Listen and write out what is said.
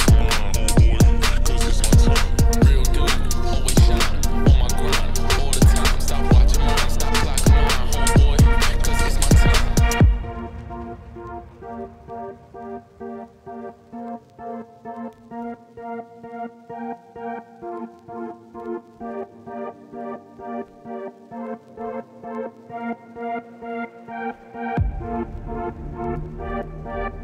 (no speech)